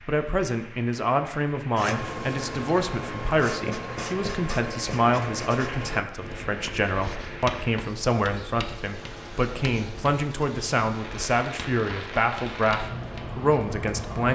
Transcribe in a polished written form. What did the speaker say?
but at present, in his odd frame of mind, and its divorcement from piracy, he was content to smile his utter contempt of the French general. What came from somewhere in front of him but Kane, plunging toward the sound with the savage fury of baffled wrath, who roamed against a blank